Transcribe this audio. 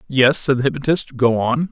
Yes, said the hypnotist. Go on.